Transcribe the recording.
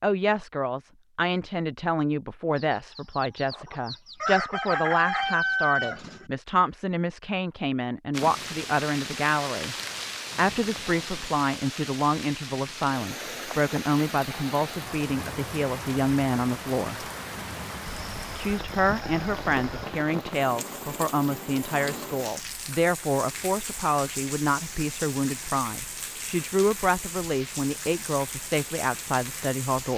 "Oh yes, girls. I intended telling you before this," replied Jessica. Just before the last half started, Miss Thompson and Miss Kane came in and walked to the other end of the gallery. After this brief reply ensued a long interval of silence, broken only by the convulsive beating of the heel of the young man on the floor. Accused her and her friends of carrying tales before almost the entire school. Therefore, a forced apology would not appease her wounded pride. She drew a breath of relief when the 8 girls were safely outside the study hall door.